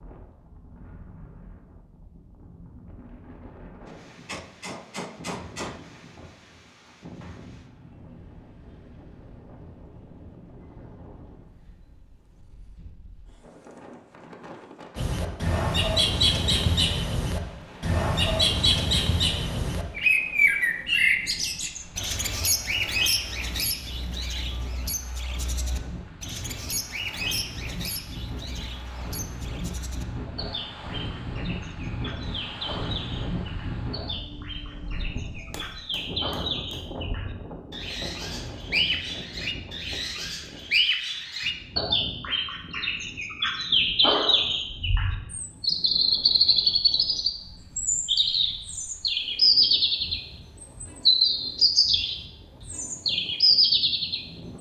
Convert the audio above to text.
(no speech)